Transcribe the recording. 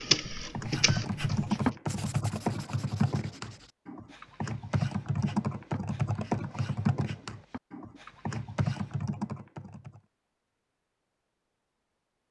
(no speech)